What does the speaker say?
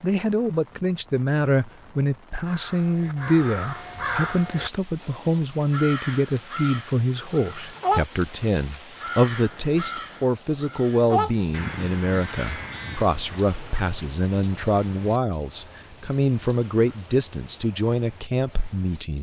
They had all but clinched the matter when a passing dealer happened to stop at Mahomes one day to get a feed for his horse. Chapter 10 of the taste for physical well-being in America. Cross rough passes and untrodden wilds, coming from a great distance to join a camp meeting.